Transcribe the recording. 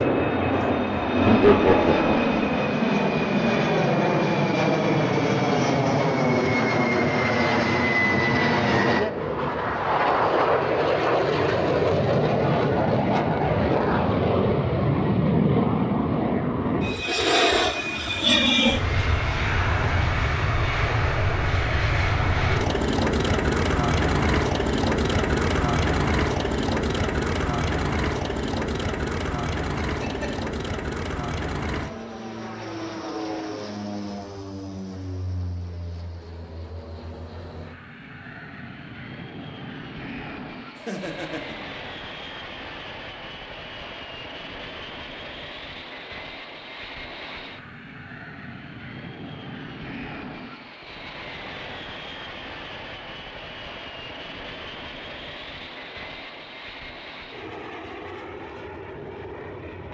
Muito pouco.